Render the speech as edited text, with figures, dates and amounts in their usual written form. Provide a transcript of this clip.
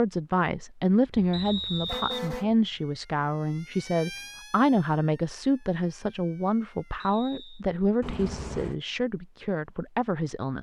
Lord's advice, and lifting her head from the pots and pans she was scouring, she said, "I know how to make a soup that has such a wonderful power that whoever tastes it is sure to be cured, whatever his illness."